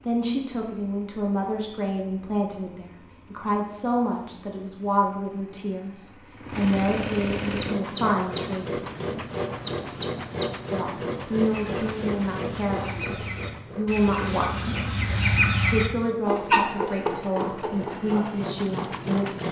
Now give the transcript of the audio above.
Then she took it into her mother's grave and planted it there, and cried so much that it was watered with her tears, and there it grew and became a fine tree. Well, we will not care about tears. We will not work. So the silly girl cut her great toe off and squeezed the shoe out and went to bed.